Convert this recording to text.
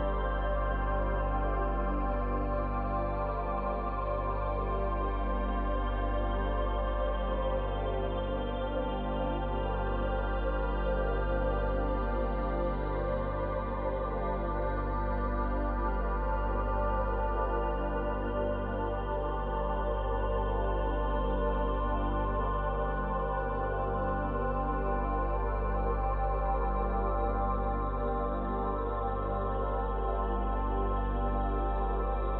(no speech)